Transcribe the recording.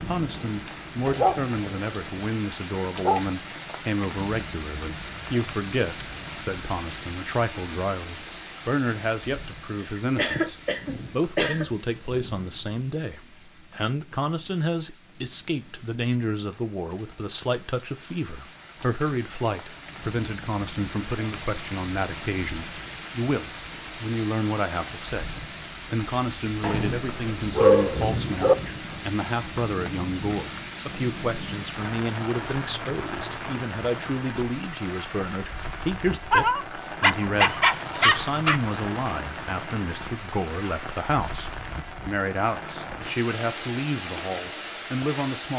Coniston, more determined than ever to win this adorable woman, came over regularly. "You forget," said Coniston, a trifle dryly. "Bernard has yet to prove his innocence." "Both weddings will take place on the same day, and Coniston has escaped the dangers of the war with but a slight touch of fever." Her hurried flight prevented Coniston from putting the question on that occasion. "You will, when you learn what I have to say." Then Coniston related everything concerning the false marriage and the half-brother of young Gore. "A few questions from me and he would have been exposed, even had I truly believed he was Bernard. Here's the tip." And he read, "Sir Simon was alive after Mr. Gore left the house. He married Alice, and she would have to leave the Hall and live on the small